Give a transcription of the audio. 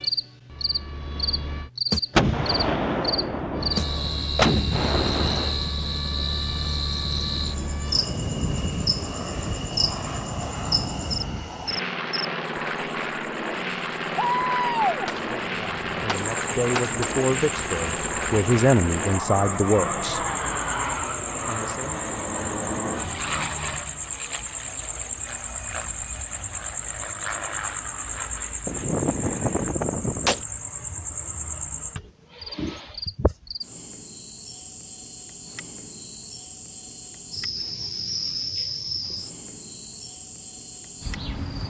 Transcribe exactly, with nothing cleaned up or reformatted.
The next day was before Vicksburg, with his enemy inside the works.